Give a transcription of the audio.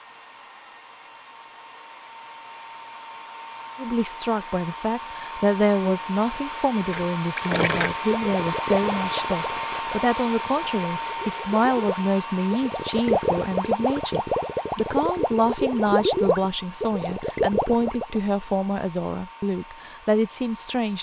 Deeply struck by the fact that there was nothing formidable in this man about whom there was so much talk, but that on the contrary his smile was most naive, cheerful, and good-natured. The count laughing nudged the blushing Sónya and pointed to her former adorer, Luke, that it seemed strange